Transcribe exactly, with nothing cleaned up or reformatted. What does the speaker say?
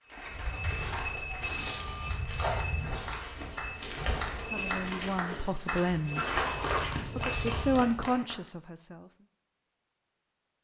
Having only one possible end. Because she was so unconscious of herself.